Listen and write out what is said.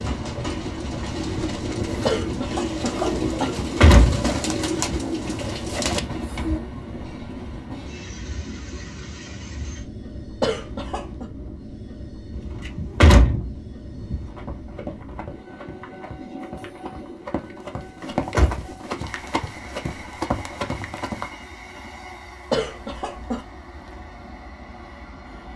(no speech)